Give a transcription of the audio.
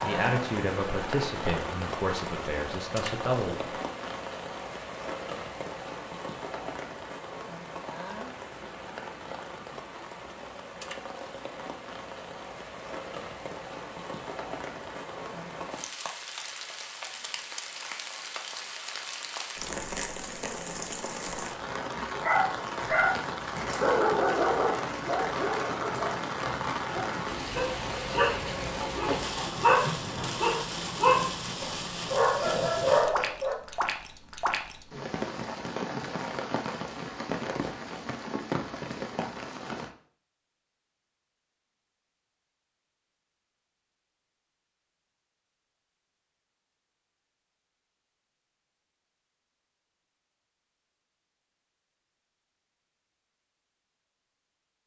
The attitude of a participant in the course of affairs is thus a double one.